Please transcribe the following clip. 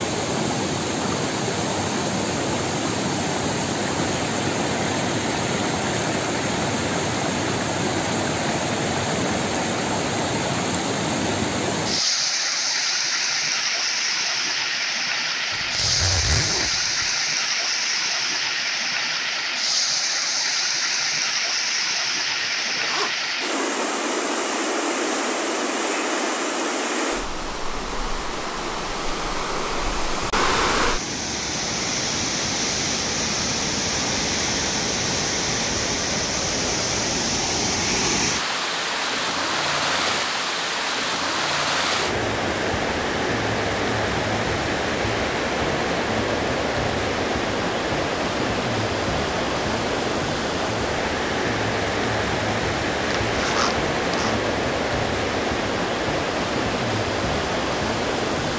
(no speech)